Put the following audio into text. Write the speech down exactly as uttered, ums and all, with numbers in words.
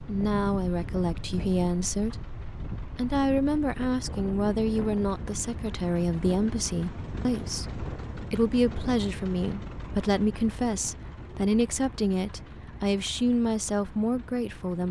Now I recollect you, he answered, and I remember asking whether you were not the secretary of the embassy. Please, it will be a pleasure for me, but let me confess that in accepting it, I have shewn myself more grateful than